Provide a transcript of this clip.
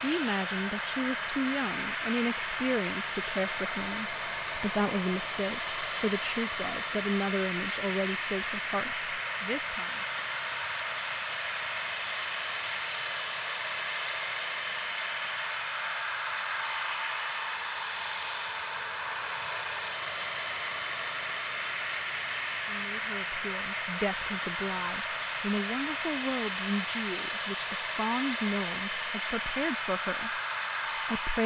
We imagined that she was too young and inexperienced to care for him, but that was a mistake, for the truth was that another image already filled her heart. This time, she made her appearance decked as a bride in the wonderful robes and jewels which the fond gnome had prepared for her. I prayed